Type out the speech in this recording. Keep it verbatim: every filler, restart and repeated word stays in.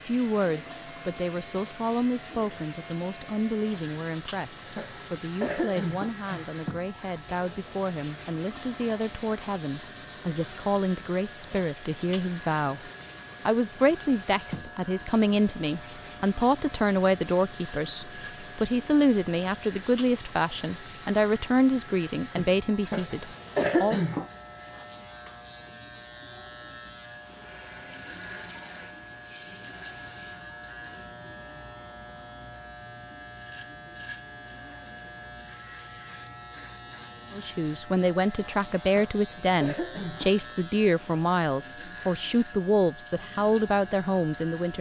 Few words, but they were so solemnly spoken that the most unbelieving were impressed, for the youth laid one hand on the grey head bowed before him and lifted the other toward heaven, as if calling the Great Spirit to hear his vow. I was greatly vexed at his coming in to me, and thought to turn away the doorkeepers, but he saluted me after the goodliest fashion, and I returned his greeting and bade him be seated. All shoes when they went to track a bear to its den, chase the deer for miles, or shoot the wolves that howled about their homes in the winter.